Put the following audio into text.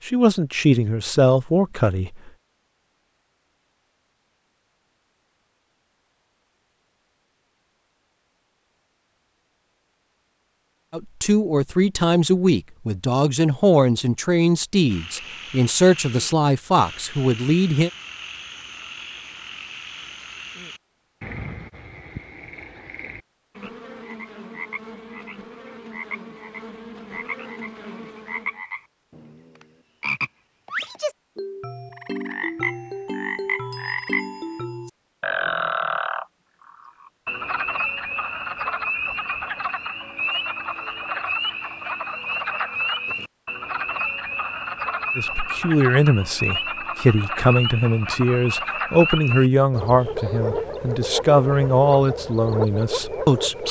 She wasn't cheating herself or Cuddy. Out 2 or 3 times a week with dogs and horns and trained steeds in search of the sly fox who would lead him. This peculiar intimacy, Kitty coming to him in tears, opening her young heart to him, and discovering all its loneliness.